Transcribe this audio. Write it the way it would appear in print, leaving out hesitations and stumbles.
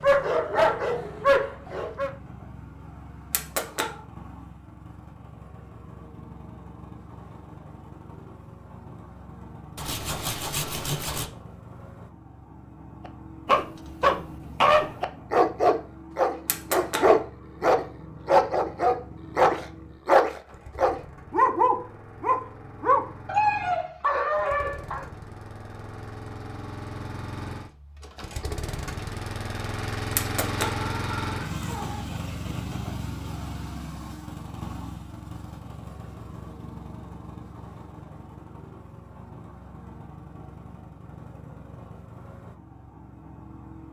(no speech)